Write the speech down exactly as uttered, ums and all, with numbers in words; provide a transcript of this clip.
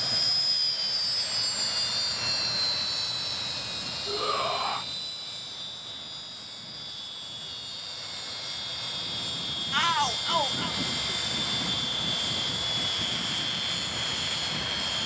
Ow! Ow! Ow!